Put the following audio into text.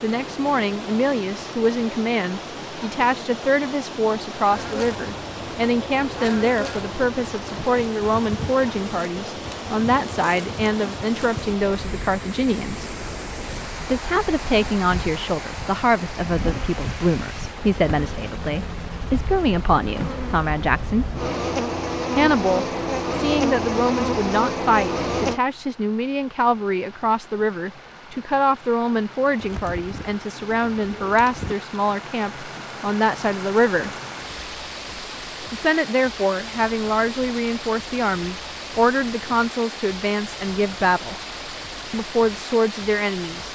The next morning Emilius, who was in command, detached a third of his force across the river, and encamped them there for the purpose of supporting the Roman foraging parties on that side and of interrupting those of the Carthaginians. "This habit of taking onto your shoulders the harvest of other people's bloomers," he said meditatively, "is growing upon you, Comrade Jackson." Hannibal, seeing that the Romans would not fight, detached his Numidian cavalry across the river to cut off the Roman foraging parties and to surround and harass their smaller camp on that side of the river. The Senate, therefore, having largely reinforced the army, ordered the consuls to advance and give battle before the swords of their enemies.